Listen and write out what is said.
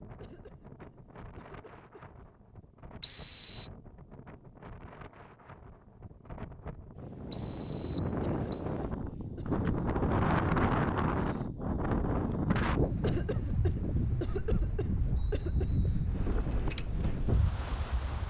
(no speech)